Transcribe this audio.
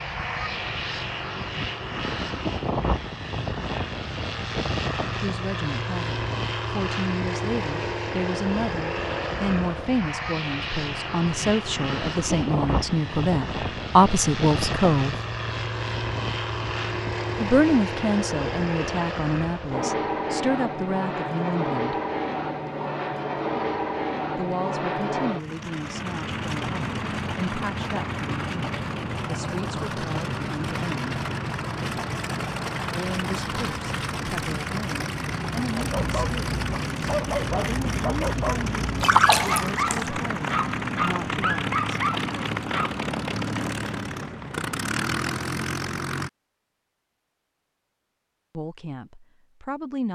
His regiment held it. 14 years later, there was another and more famous Warhound post on the south shore of the St. Lawrence near Quebec, opposite Wolfe's Cove. The burning of Canso and the attack on Annapolis stirred up the wrath of New England. The walls were continually being smashed from above and patched up from within. The streets were plowed and burned. During this course, Pepper again, and another whole camp, probably not